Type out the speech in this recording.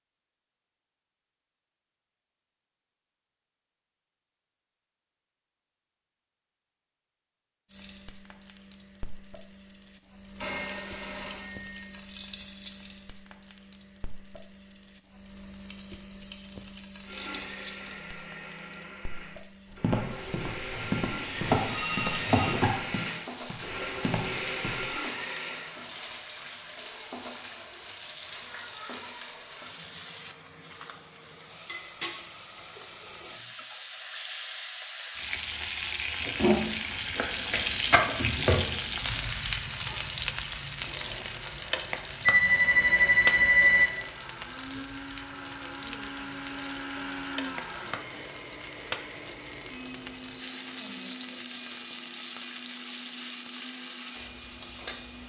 (no speech)